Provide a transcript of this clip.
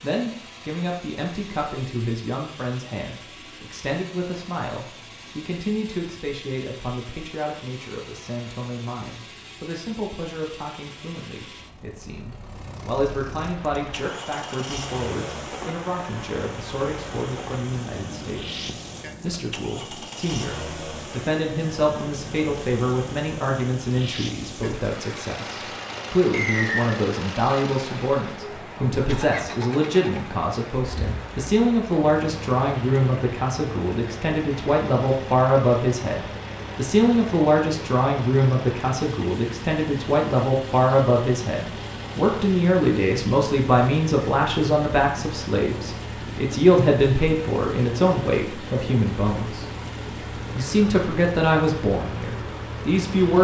Then, giving up the empty cup into his young friend's hand, extended with a smile, he continued to expatiate upon the patriotic nature of the San Tome mine, for the simple pleasure of talking fluently, it seemed, while his reclining body jerked backwards and forwards in a rocking chair of the sort exported from the United States. Mr. Gould, senior, defended himself from this fatal favor with many arguments and entreaties, but without success. Clearly he was one of those invaluable subordinates whom to possess is a legitimate cause of boasting. The ceiling of the largest drawing-room of the Casa Gould extended its white level far above his head. The ceiling of the largest drawing-room of the Casa Gould extended its white level far above his head. Worked in the early days mostly by means of lashes on the backs of slaves, its yield had been paid for in its own weight of human bones. You seem to forget that I was born here. These few words